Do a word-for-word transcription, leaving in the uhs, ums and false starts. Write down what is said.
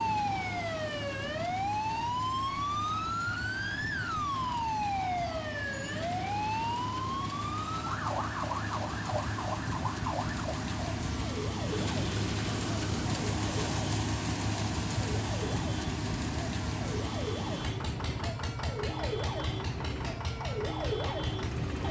(no speech)